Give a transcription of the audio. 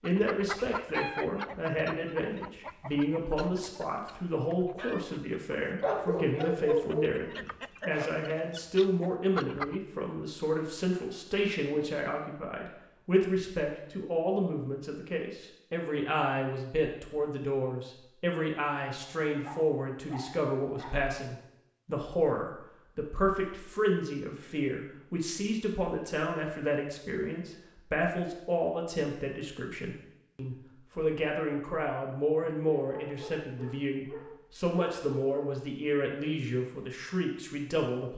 In that respect, therefore, I had an advantage, being upon the spot through the whole course of the affair, for giving a faithful narrative, as I had still more eminently, from the sort of central station which I occupied, with respect to all the movements of the case. Every eye was bent toward the doors, every eye strained forward to discover what was passing. The horror, the perfect frenzy of fear, which seized upon the town after that experience, baffles all attempt at description. For the gathering crowd more and more intercepted the view, so much the more was the ear at leisure for the shrieks redoubled upon